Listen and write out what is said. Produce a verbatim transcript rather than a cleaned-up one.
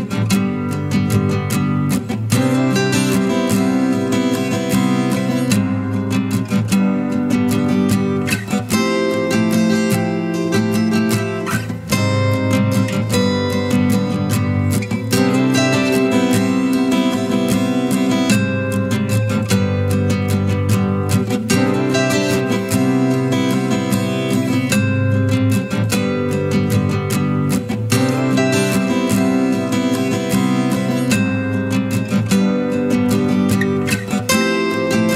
(no speech)